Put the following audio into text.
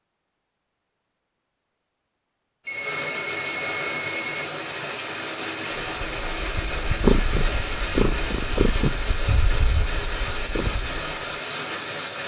(no speech)